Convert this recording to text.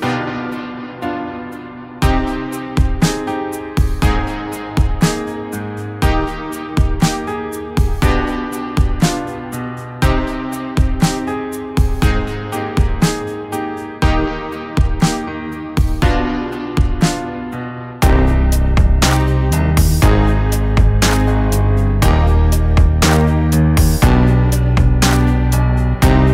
(no speech)